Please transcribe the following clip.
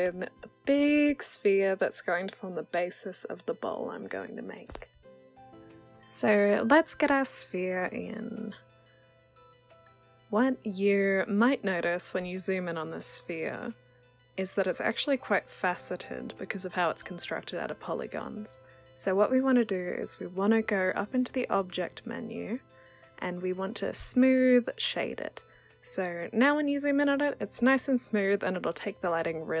a big sphere that's going to form the basis of the bowl I'm going to make. So let's get our sphere in. What you might notice when you zoom in on this sphere is that it's actually quite faceted because of how it's constructed out of polygons. So what we want to do is we want to go up into the object menu and we want to smooth shade it. So now when you zoom in on it, it's nice and smooth and it'll take the lighting really